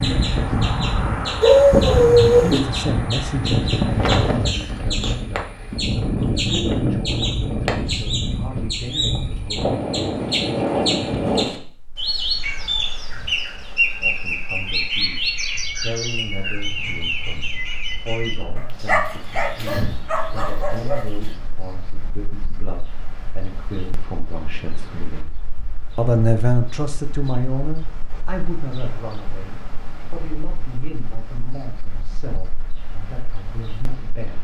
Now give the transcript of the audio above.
Father Nevin trusted to my honor, I would not have run away, but he locked me in like a monk himself, and that I will not bear.